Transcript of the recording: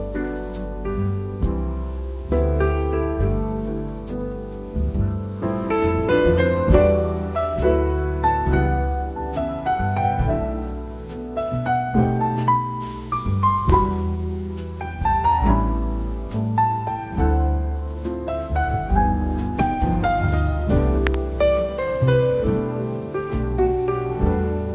(no speech)